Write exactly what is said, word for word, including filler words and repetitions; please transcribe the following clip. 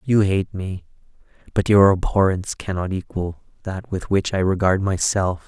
You hate me, but your abhorrence cannot equal that with which I regard myself.